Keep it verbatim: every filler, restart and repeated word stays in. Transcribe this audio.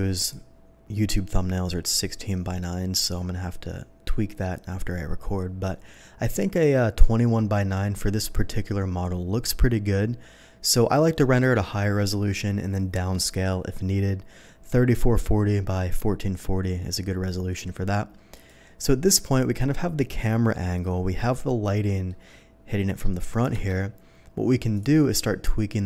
Those YouTube thumbnails are at sixteen by nine, so I'm gonna have to tweak that after I record, but I think a uh, twenty-one by nine for this particular model looks pretty good. So I like to render at a higher resolution and then downscale if needed. thirty-four forty by fourteen forty is a good resolution for that. So at this point we kind of have the camera angle, we have the lighting hitting it from the front here. What we can do is start tweaking